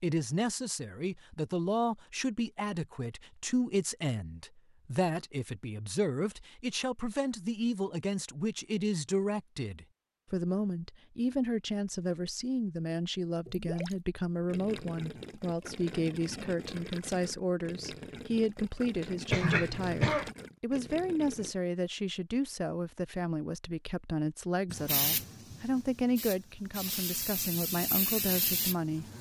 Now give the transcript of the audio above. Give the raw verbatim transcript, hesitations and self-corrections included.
It is necessary that the law should be adequate to its end, that, if it be observed, it shall prevent the evil against which it is directed. For the moment, even her chance of ever seeing the man she loved again had become a remote one. Whilst he gave these curt and concise orders, he had completed his change of attire. It was very necessary that she should do so if the family was to be kept on its legs at all. I don't think any good can come from discussing what my uncle does with the money.